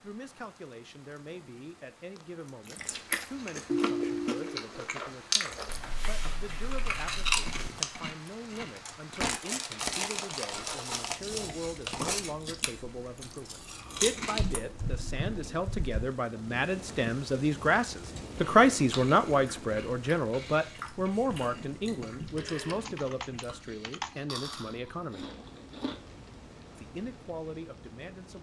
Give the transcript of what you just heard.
Through miscalculation, there may be, at any given moment, too many consumption goods of a particular kind, but the durable application can find no limit until the inconceivable day when the material world is no longer capable of improvement. Bit by bit, the sand is held together by the matted stems of these grasses. The crises were not widespread or general, but were more marked in England, which was most developed industrially and in its money economy. The inequality of demand and supply